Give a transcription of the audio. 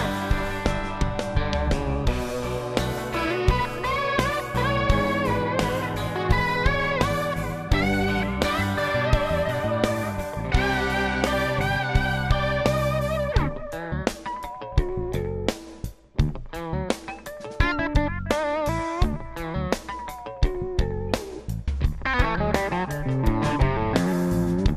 (no speech)